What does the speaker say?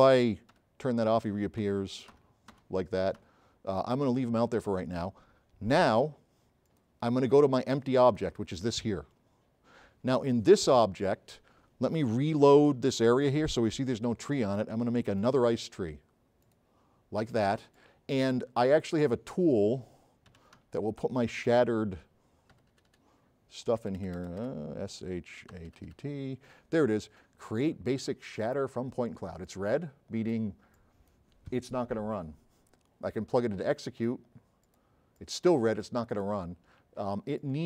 If I turn that off, he reappears like that. I'm going to leave him out there for right now. Now, I'm going to go to my empty object, which is this here. Now, in this object, let me reload this area here so we see there's no tree on it. I'm going to make another ice tree like that. And I actually have a tool that will put my shattered stuff in here. S-H-A-T-T. There it is. Create basic shatter from point cloud. It's red, meaning it's not going to run. I can plug it into execute. It's still red. It's not going to run. It needs